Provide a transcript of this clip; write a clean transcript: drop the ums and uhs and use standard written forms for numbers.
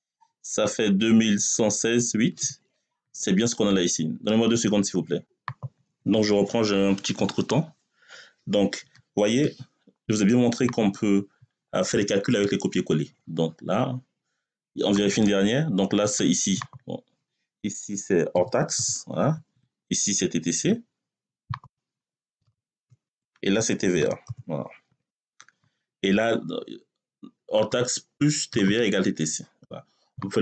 Ça fait 2116,8. C'est bien ce qu'on a là ici. Donnez-moi 2 secondes, s'il vous plaît. Donc, je reprends, j'ai un petit contretemps. Donc, vous voyez, je vous ai bien montré qu'on peut faire les calculs avec les copier-coller. Donc là, on vérifie une dernière. Donc là, c'est ici. Bon. Ici, c'est hors taxe. Voilà. Ici, c'est TTC. Et là, c'est TVA. Voilà. Et là, hors taxe plus TVA égale TTC. Voilà.